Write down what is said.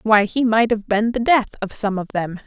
why he might have been the death of some of them.